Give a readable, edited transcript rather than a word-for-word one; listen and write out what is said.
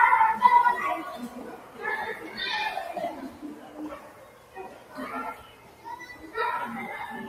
(no speech)